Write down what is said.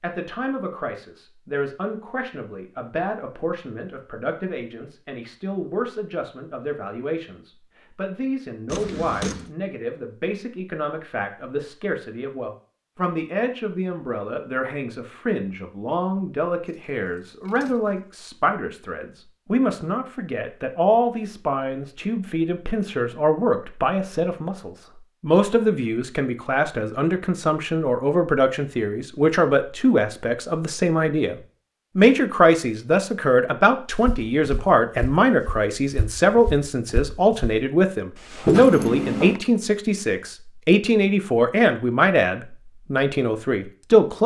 At the time of a crisis, there is unquestionably a bad apportionment of productive agents and a still worse adjustment of their valuations. But these in no wise negative the basic economic fact of the scarcity of wealth. From the edge of the umbrella there hangs a fringe of long, delicate hairs, rather like spider's threads. We must not forget that all these spines, tube feet, and pincers are worked by a set of muscles. Most of the views can be classed as underconsumption or overproduction theories, which are but two aspects of the same idea. Major crises thus occurred about 20 years apart, and minor crises in several instances alternated with them, notably in 1866, 1884, and, we might add, 1903. Still close